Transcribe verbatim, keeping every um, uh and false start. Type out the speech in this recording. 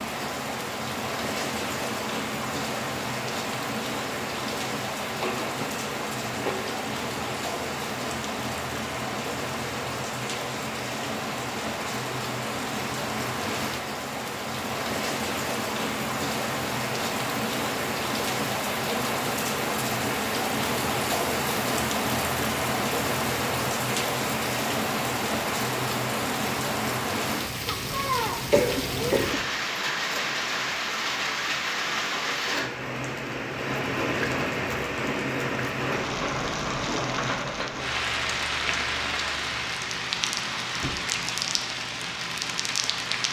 (no speech)